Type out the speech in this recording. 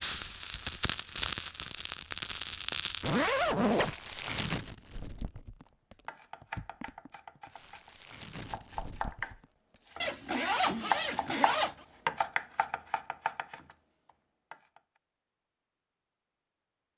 (no speech)